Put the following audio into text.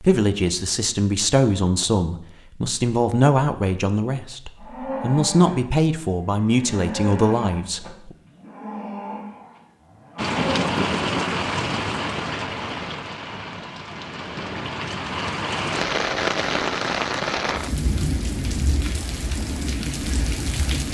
Privileges the system bestows on some must involve no outrage on the rest, and must not be paid for by mutilating other lives.